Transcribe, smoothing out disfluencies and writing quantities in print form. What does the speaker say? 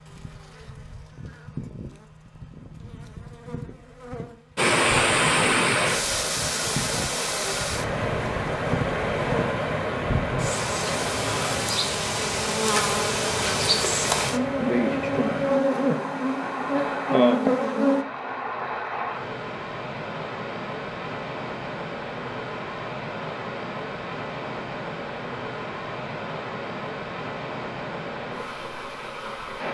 (no speech)